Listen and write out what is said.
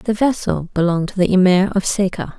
The vessel belonged to the Emir of Seka.